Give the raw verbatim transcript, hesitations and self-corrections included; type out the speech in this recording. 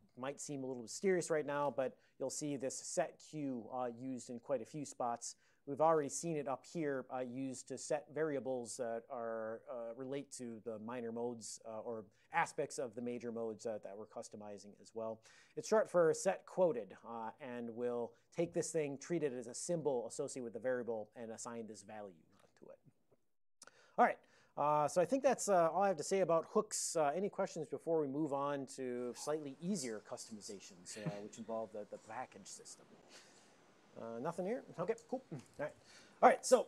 might seem a little mysterious right now, but you'll see this set Q uh, used in quite a few spots. We've already seen it up here uh, used to set variables that are uh, relate to the minor modes uh, or aspects of the major modes uh, that we're customizing as well. It's short for set quoted, uh, and we'll take this thing, treat it as a symbol associated with the variable, and assign this value to it. All right, uh, so I think that's uh, all I have to say about hooks. Uh, any questions before we move on to slightly easier customizations, uh, which involve the, the package system? Uh, nothing here? Okay, cool. All right. All right, so